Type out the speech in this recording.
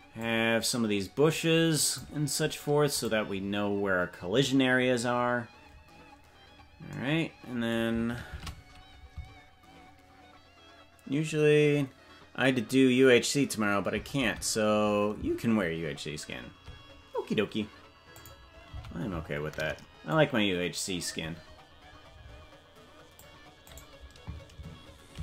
have some of these bushes and such forth so that we know where our collision areas are. Alright, and then usually I had to do UHC tomorrow, but I can't, so you can wear UHC skin. Okie dokie. I'm okay with that. I like my UHC skin.